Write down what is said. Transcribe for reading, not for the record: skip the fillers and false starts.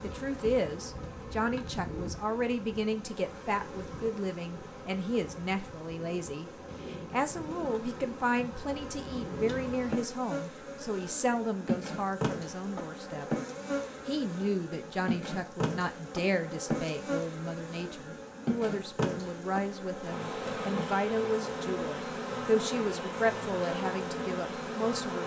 The truth is, Johnny Chuck was already beginning to get fat with good living, and he is naturally lazy. As a rule, he can find plenty to eat very near his home, so he seldom goes far from his own doorstep. He knew that Johnny Chuck would not dare disobey Old Mother Nature. Witherspoon would rise with him, and Vida was joy, though she was regretful at having to give up most of her